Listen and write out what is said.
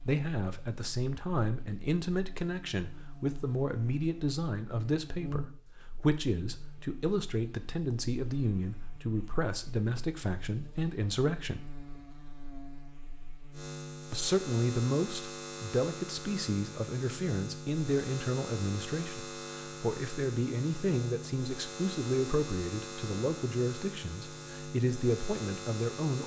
they have at the same time an intimate connection with the more immediate design of this paper, which is to illustrate the tendency of the Union to repress domestic faction and insurrection. Certainly the most delicate species of interference in their internal administration, for if there be anything that seems exclusively appropriated to the local jurisdictions, it is the appointment of their own